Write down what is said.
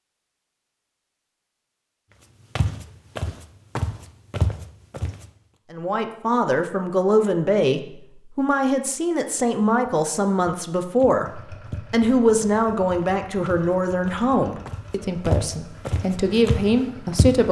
And white father from Golovin Bay, whom I had seen at St. Michael some months before, and who was now going back to her northern home. In person, and to give him a suitable